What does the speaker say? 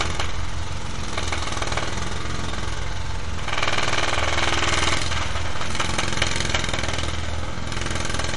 (no speech)